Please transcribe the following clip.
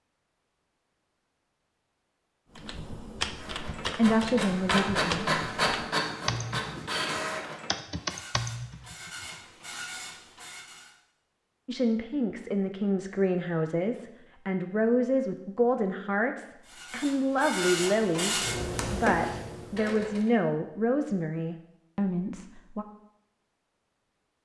And after them will they be done. Pinks in the king's greenhouses, and roses with golden hearts, and lovely lilies, but there was no rosemary.